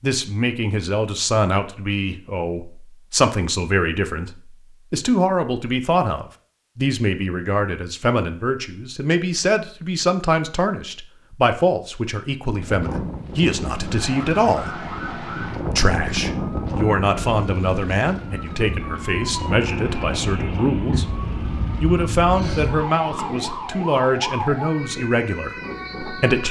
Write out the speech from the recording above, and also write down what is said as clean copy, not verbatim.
This making his eldest son out to be, something so very different, is too horrible to be thought of. These may be regarded as feminine virtues, and may be said to be sometimes tarnished by faults which are equally feminine. He is not deceived at all. Trash. You are not fond of another man, and you've taken her face and measured it by certain rules. You would have found that her mouth was too large and her nose irregular, and it